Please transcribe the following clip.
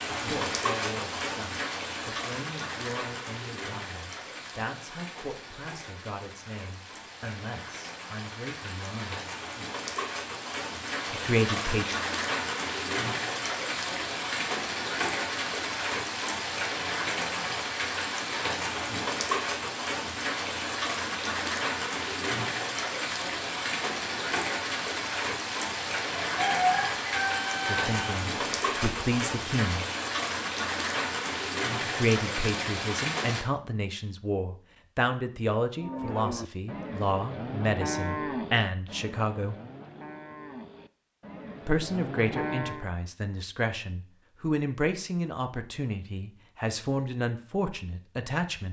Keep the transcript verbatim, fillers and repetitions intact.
Cool. Well, well, well. Explaining your ended life. That's how court plaster got its name. Unless I'm greatly wrong. He created patience. For thinking 'twould please the king. He created patriotism and taught the nations war, founded theology, philosophy, law, medicine, and Chicago. Person of greater enterprise than discretion, who in embracing an opportunity has formed an unfortunate attachment.